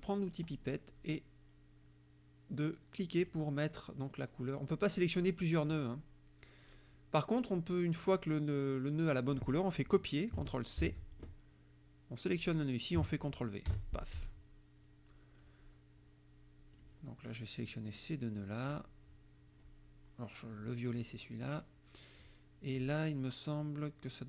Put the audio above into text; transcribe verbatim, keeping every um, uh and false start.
prendre l'outil pipette et de cliquer pour mettre donc la couleur. On ne peut pas sélectionner plusieurs nœuds. Hein. Par contre, on peut, une fois que le nœud, le nœud a la bonne couleur, on fait copier, contrôle C. On sélectionne le nœud ici, on fait contrôle V. Paf. Donc là, je vais sélectionner ces deux nœuds-là. Alors, le violet, c'est celui-là. Et là, il me semble que ça